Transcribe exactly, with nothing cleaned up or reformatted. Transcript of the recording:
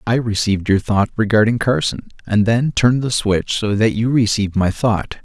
I received your thought regarding Carson, and then turned the switch so that you received my thought.